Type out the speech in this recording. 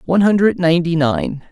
199.